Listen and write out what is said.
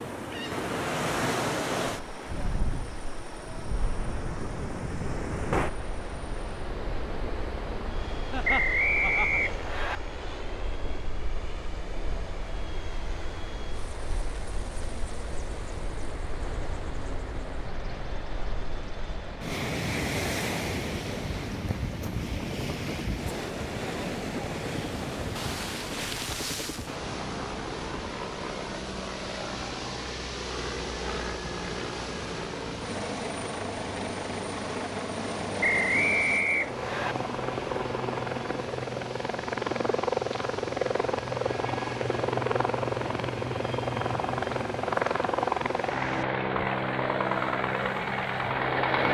(no speech)